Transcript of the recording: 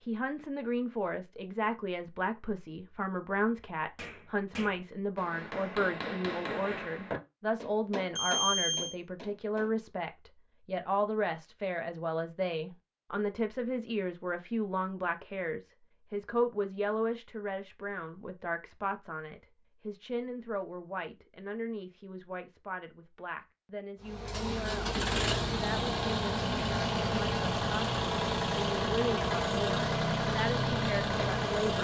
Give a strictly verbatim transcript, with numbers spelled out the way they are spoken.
He hunts in the Green Forest exactly as Black Pussy, Farmer Brown's cat, hunts mice in the barn or birds in the Old Orchard. Thus old men are honored with a particular respect, yet all the rest fare as well as they. On the tips of his ears were a few long black hairs. His coat was yellowish to reddish brown, with dark spots on it. His chin and throat were white, and underneath he was white spotted with black. Than is used anywhere else. That was him with much less costume, and was living on more. That is compared to such labor